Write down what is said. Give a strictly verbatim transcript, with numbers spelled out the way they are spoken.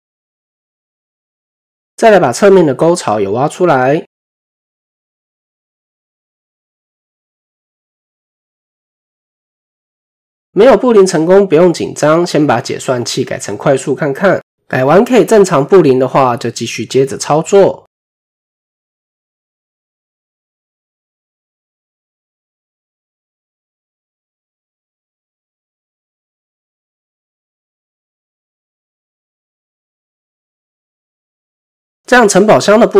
再来把侧面的沟槽也挖出来。没有布林成功不用紧张，先把解算器改成快速看看，改完可以正常布林的话，就继续接着操作。这样城堡箱的布